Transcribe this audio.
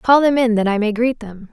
Call them in that I may greet them.